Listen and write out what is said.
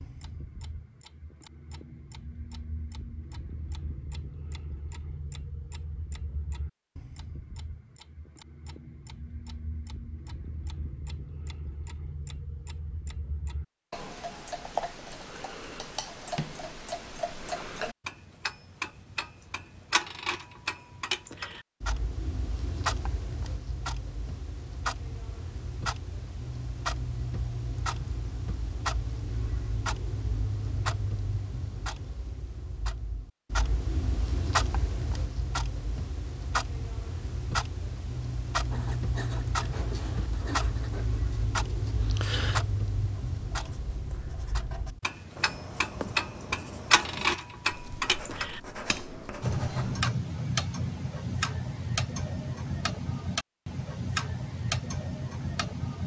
(no speech)